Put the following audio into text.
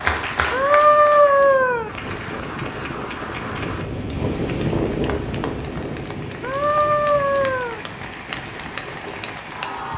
(no speech)